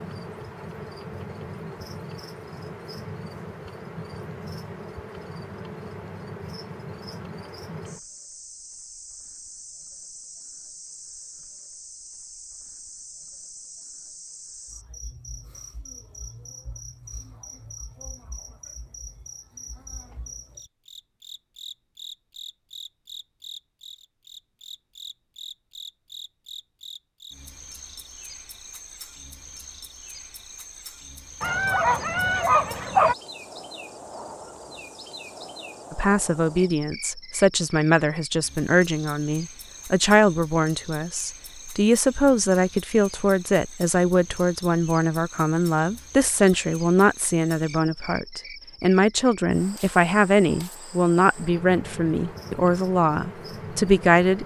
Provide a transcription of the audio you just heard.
Passive obedience, such as my mother has just been urging on me. A child were born to us. Do you suppose that I could feel towards it as I would towards one born of our common love? This century will not see another Bonaparte, and my children, if I have any, will not be rent from me or the law, to be guided